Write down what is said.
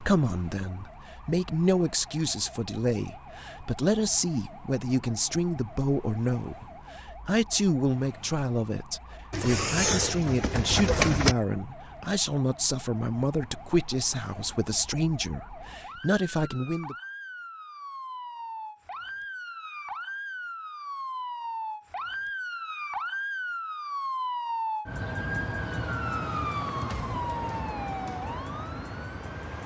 Come on, then. Make no excuses for delay, but let us see whether you can string the bow or no. I too will make trial of it, for if I can string it and shoot through the iron, I shall not suffer my mother to quit this house with a stranger, not if I can win the...